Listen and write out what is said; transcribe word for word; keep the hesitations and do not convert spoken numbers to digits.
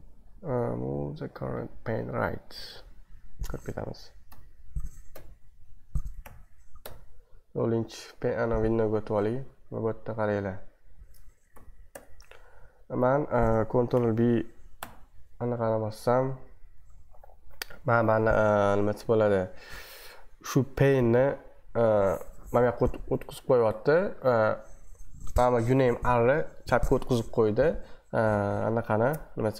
uh, move the current pane right. Kapitamos. Rolinch pe ana winna gotwali magotta qarela. Man uh, control B ana qaramasam ma bana nima bo'ladi? Shu pane mana yoqqa o'tkazib qo'yapti. Mana guni ham arri chapga o'tkazib qo'ydi. Ana qana nima